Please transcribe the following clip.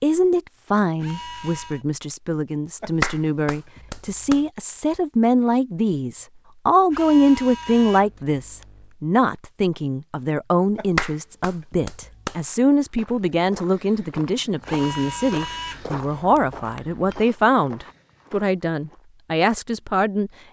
"Isn't it fine," whispered Mr. Spillikins to Mr. Newberry, "to see a set of men like these all going into a thing like this, not thinking of their own interests a bit?" As soon as people began to look into the condition of things in the city, they were horrified at what they found. What I'd done. I asked his pardon